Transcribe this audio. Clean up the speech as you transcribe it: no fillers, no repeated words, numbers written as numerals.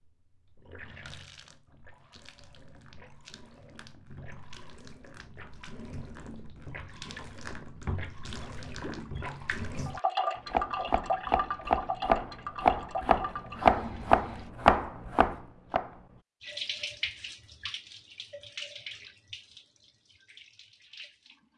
(no speech)